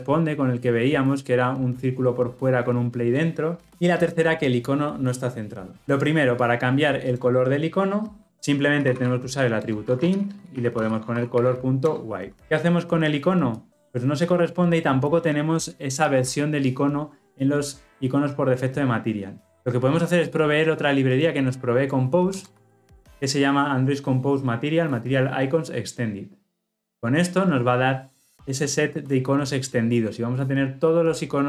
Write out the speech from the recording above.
corresponde con el que veíamos, que era un círculo por fuera con un play dentro. Y la tercera, que el icono no está centrado. Lo primero, para cambiar el color del icono, simplemente tenemos que usar el atributo tint y le podemos poner color.white. ¿Qué hacemos con el icono? Pues no se corresponde y tampoco tenemos esa versión del icono en los iconos por defecto de Material. Lo que podemos hacer es proveer otra librería que nos provee Compose, que se llama Android Compose Material Icons Extended. Con esto nos va a dar ese set de iconos extendidos y vamos a tener todos los iconos